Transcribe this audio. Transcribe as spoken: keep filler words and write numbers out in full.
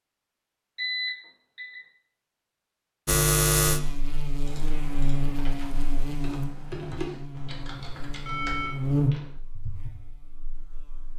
(no speech)